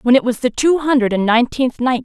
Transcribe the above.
When it was the 219th night,